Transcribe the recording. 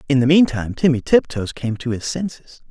In the meantime, Timmy Tiptoes came to his senses.